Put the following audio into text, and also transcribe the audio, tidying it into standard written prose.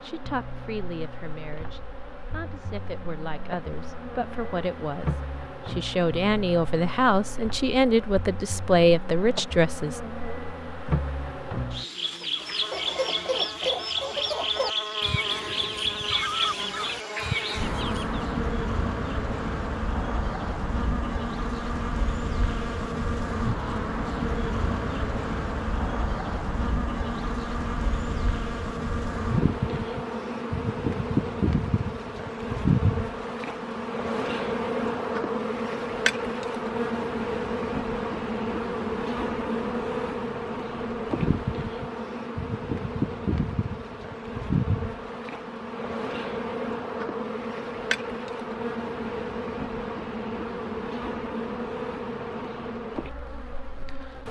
She talked freely of her marriage, not as if it were like others, but for what it was. She showed Annie over the house, and she ended with a display of the rich dresses.